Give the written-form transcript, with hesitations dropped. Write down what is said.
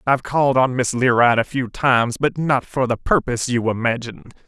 I've called on Miss Lyra a few times, but not for the purpose you imagine.